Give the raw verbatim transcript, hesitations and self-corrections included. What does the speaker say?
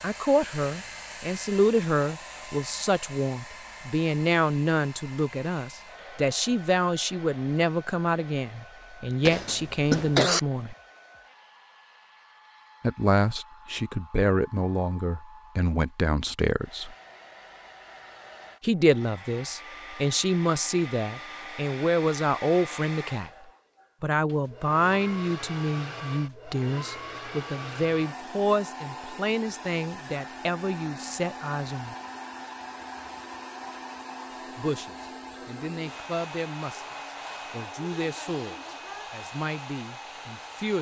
I caught her, and saluted her with such warmth, being now none to look at us, that she vowed she would never come out again, and yet she came the next morning. At last she could bear it no longer, and went downstairs. He did love this, and she must see that, and where was our old friend the cat? But I will bind you to me, you dearest, with the very poorest and plainest thing that ever you set eyes on. Bushes, and then they clubbed their muskets, or drew their swords, as might be, and furiously